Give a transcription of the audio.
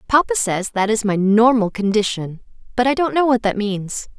Papa says that is my normal condition, but I don't know what that means.